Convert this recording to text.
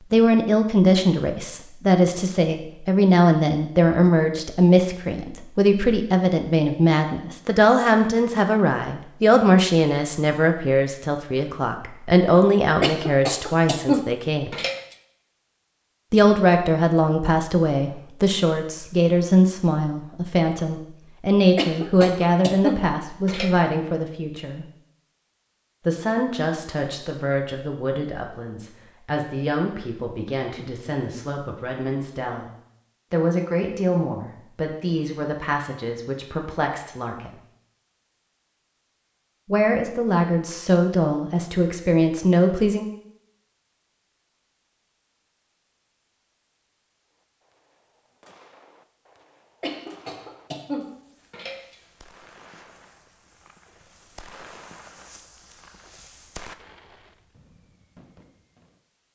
They were an ill-conditioned race. That is to say, every now and then there emerged a miscreant with a pretty evident vein of madness. The Dulhamptons have arrived. The old Marchioness never appears till 3 o'clock, and only out in a carriage twice since they came. The old rector had long passed away. The Shorts, gaiters and smile, a phantom, and nature, who had gathered in the past, was providing for the future. The sun just touched the verge of the wooded uplands as the young people began to descend the slope of Redman's Dell. There was a great deal more, but these were the passages which perplexed Larkin. Where is the laggard so dull as to experience no pleasing